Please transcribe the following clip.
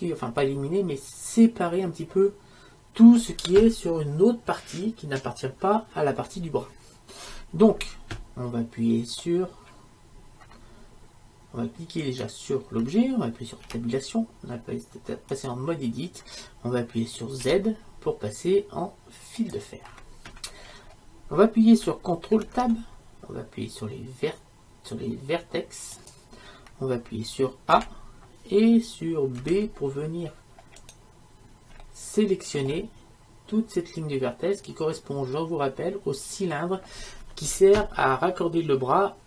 enfin pas éliminer, mais séparer un petit peu tout ce qui est sur une autre partie qui n'appartient pas à la partie du bras. Donc, on va appuyer sur... On va cliquer déjà sur l'objet, on va appuyer sur tabulation, on va passer en mode edit, on va appuyer sur Z pour passer en fil de fer. On va appuyer sur CTRL Tab, on va appuyer sur les vertex, on va appuyer sur A et sur B pour venir sélectionner toute cette ligne de vertex qui correspond, je vous rappelle, au cylindre qui sert à raccorder le bras